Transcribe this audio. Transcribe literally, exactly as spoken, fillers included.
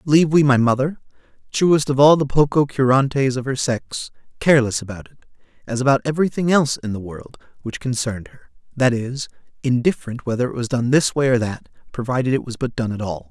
Leave we my mother, truest of all the Poco Curantes of her sex, careless about it, as about everything else in the world which concerned her. That is, indifferent whether it was done this way or that, provided it was but done at all.